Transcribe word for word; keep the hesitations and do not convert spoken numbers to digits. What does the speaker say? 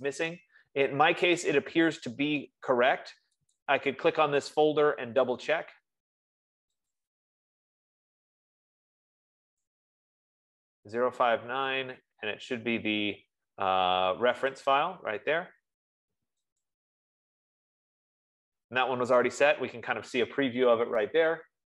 missing. In my case, it appears to be correct. I could click on this folder and double check. zero five nine, and it should be the uh, reference file right there. And that one was already set. We can kind of see a preview of it right there.